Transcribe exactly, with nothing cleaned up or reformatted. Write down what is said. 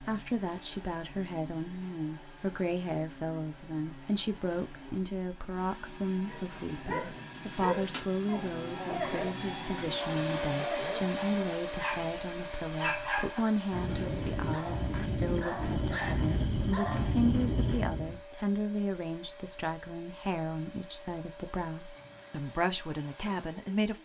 After that she bowed her head on her hands, her gray hair fell over them, and she broke into a paroxysm of weeping. The father slowly rose and quitted his position on the bed, gently laid the head on the pillow, put one hand over the eyes that still looked up to heaven, and with the fingers of the other tenderly arranged the straggling hair on each side of the brow. Some brushwood in the cabin and made a